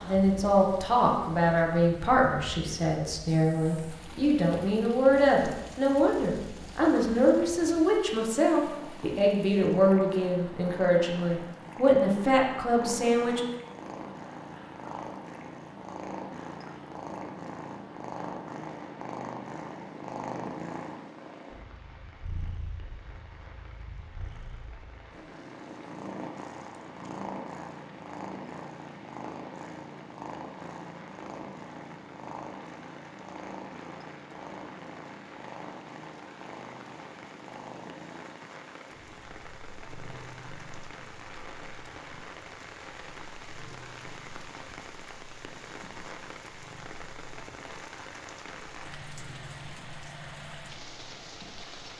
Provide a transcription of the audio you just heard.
And it's all talk about our being partners, she said sneeringly. You don't mean a word of it. No wonder. I'm as nervous as a witch myself. The egg beater whirred again, encouragingly. Wouldn't a Fat Club sandwich...